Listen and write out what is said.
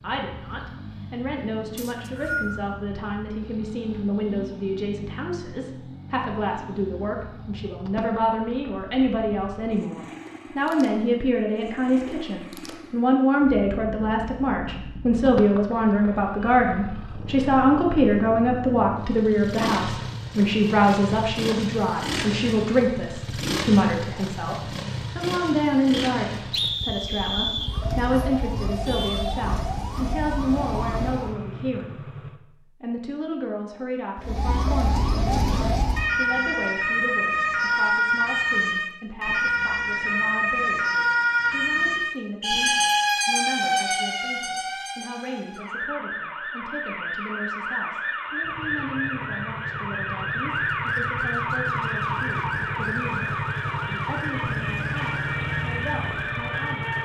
I did not, and Rent knows too much to risk himself at a time that he can be seen from the windows of the adjacent houses. Half a glass will do the work, and she will never bother me or anybody else anymore. Now and then he appeared at Aunt Connie's kitchen, and one warm day toward the last of March, when Sylvia was wandering about the garden, she saw Uncle Peter going up the walk to the rear of the house. When she rouses up, she will be dry, and she will drink this, he muttered to himself. Come on down in the garden, said Estrella, now as interested as Sylvia herself, and tells me more where I know them will be hearing. And the two little girls hurried off to a far corner. She led the way through the woods, across a small stream, and past a spot with some wild berries. She remembered the scene at the insult, and remembered how she had fainted, and how Raymond had supported her, and taken her to the nurse's house. He had been on the move for a watch the little darkies, because the fellow close to her to do, for the music. And everything was fine, and well,